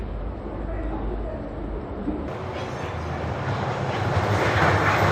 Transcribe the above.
(no speech)